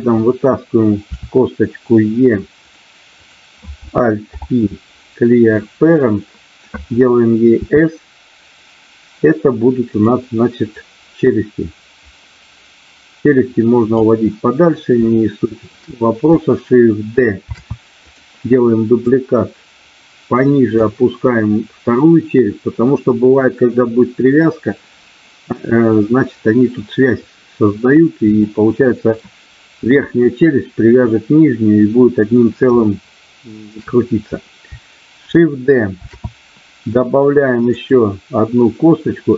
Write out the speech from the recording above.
Вытаскиваем косточку E, Alt-I, Clear Parent, делаем ей S. Это будут у нас, значит, челюсти. Челюсти можно уводить подальше, не суть вопроса. Shift-D. Делаем дубликат. Пониже опускаем вторую челюсть, потому что бывает, когда будет привязка, значит, они тут связь создают, и получается верхняя челюсть привяжет нижнюю и будет одним целым крутиться. Shift-D. Добавляем еще одну косточку.